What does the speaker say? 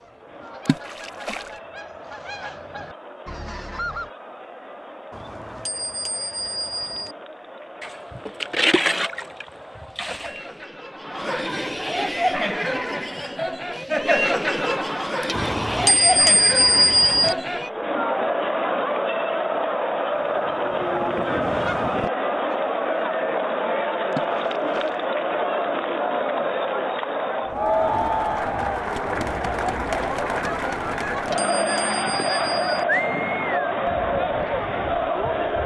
(no speech)